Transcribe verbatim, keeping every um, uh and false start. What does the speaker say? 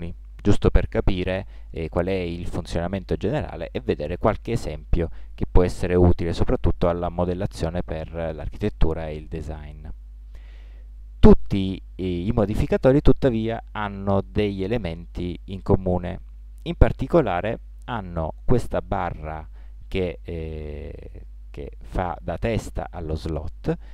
giusto per capire eh, qual è il funzionamento generale e vedere qualche esempio che può essere utile soprattutto alla modellazione per l'architettura e il design. Tutti eh, i modificatori tuttavia hanno degli elementi in comune, in particolare hanno questa barra che, eh, che fa da testa allo slot